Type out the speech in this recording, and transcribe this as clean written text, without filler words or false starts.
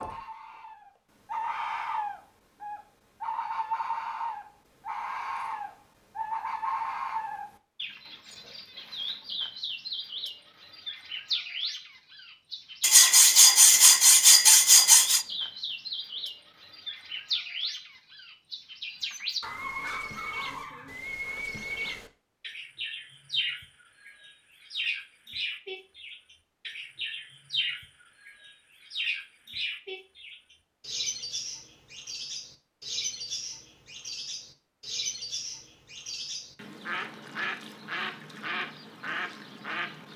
(no speech)